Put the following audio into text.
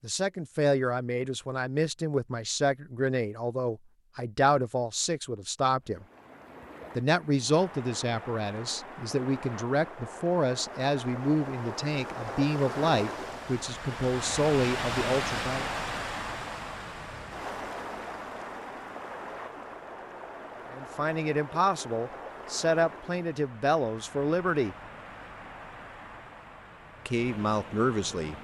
The second failure I made was when I missed him with my second grenade, although I doubt if all 6 would have stopped him. The net result of this apparatus is that we can direct before us as we move in the tank a beam of light which is composed solely of the ultraviolet. And finding it impossible, set up plaintive bellows for liberty. Cave mouthed nervously